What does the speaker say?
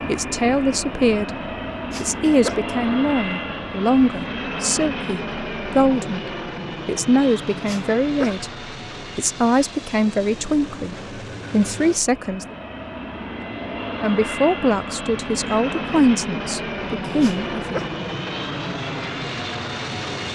Its tail disappeared. Its ears became long, longer, silky, golden. Its nose became very red. Its eyes became very twinkly. In 3 seconds, and before Gluck stood his old acquaintance, the king of